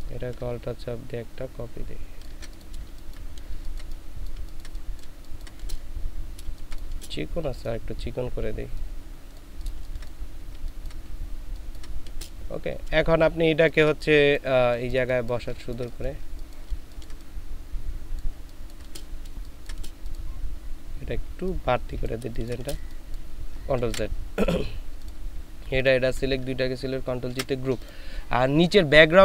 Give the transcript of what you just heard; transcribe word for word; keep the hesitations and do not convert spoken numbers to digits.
এটাকে অল্টার চাপ দিয়ে একটা কপি দেই চিকন আছে আর একটু চিকন করে দেই ওকে এখন আপনি এটাকে হচ্ছে এই জায়গায় বসার সুন্দর করে এটা একটু বাড়তি করে দিই ডিজাইনটা কন্ট্রোল জেড এটা এটা সিলেক্ট দুইটাকে সিলেক্ট কন্ট্রোল জি তে গ্রুপ আর নিচের ব্যাকগ্রাউন্ড